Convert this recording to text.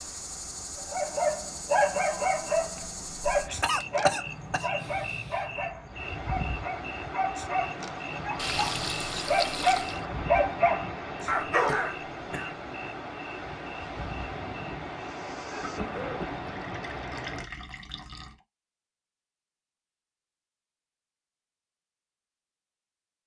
(no speech)